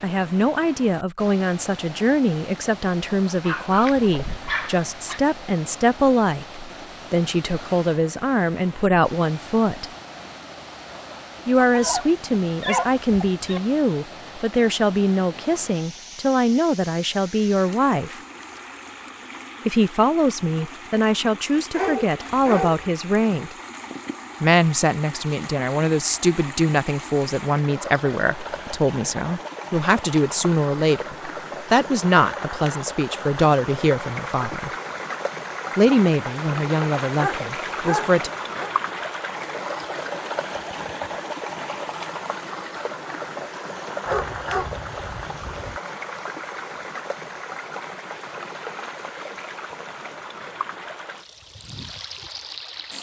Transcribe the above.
I have no idea of going on such a journey except on terms of equality, just step and step alike." Then she took hold of his arm and put out one foot. "You are as sweet to me as I can be to you, but there shall be no kissing till I know that I shall be your wife. If he follows me, then I shall choose to forget all about his rank." "Man who sat next to me at dinner, one of those stupid do-nothing fools that one meets everywhere, told me so. You'll have to do it sooner or later." That was not a pleasant speech for a daughter to hear from her father. Lady Mabel, when her young lover left her, was for a time